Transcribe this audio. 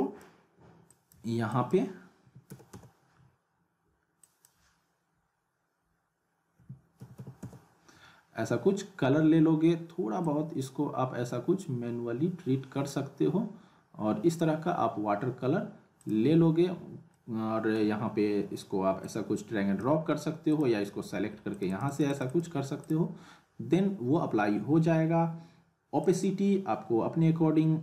यहां पे ऐसा कुछ कलर ले लोगे, थोड़ा बहुत इसको आप ऐसा कुछ मैनुअली ट्रीट कर सकते हो और इस तरह का आप वाटर कलर ले लोगे और यहाँ पे इसको आप ऐसा कुछ ड्रैग एंड ड्रॉप कर सकते हो या इसको सेलेक्ट करके यहाँ से ऐसा कुछ कर सकते हो, देन वो अप्लाई हो जाएगा। ओपेसिटी आपको अपने अकॉर्डिंग